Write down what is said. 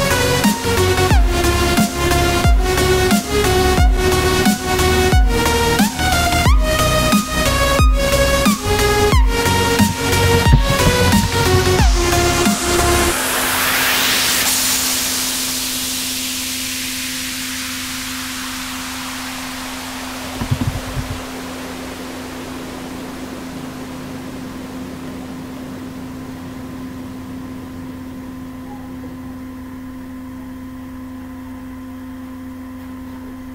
(no speech)